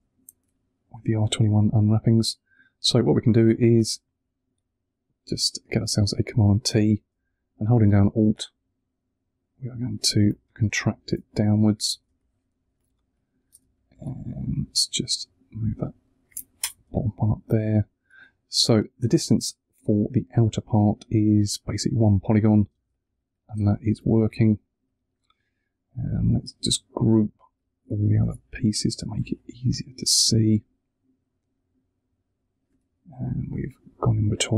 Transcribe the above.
with the R21 unwrappings. So what we can do is just get ourselves a Command T, and holding down Alt, we are going to contract it downwards. And let's just move that bottom one up there. So the distance for the outer part is basically 1 polygon, and that is working. And let's just group all the other pieces to make it easier to see. And we've gone in between.